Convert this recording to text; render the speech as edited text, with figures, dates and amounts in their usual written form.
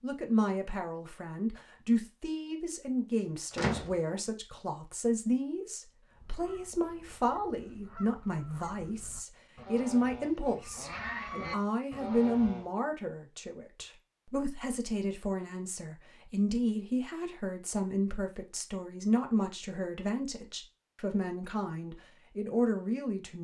Look at my apparel, friend. Do thieves and gamesters wear such cloths as these? Play is my folly, not my vice. It is my impulse, and I have been a martyr to it. Booth hesitated for an answer. Indeed, he had heard some imperfect stories, not much to her advantage, of mankind, in order really to